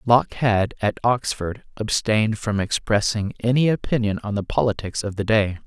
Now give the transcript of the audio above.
Locke had, at Oxford, abstained from expressing any opinion on the politics of the day.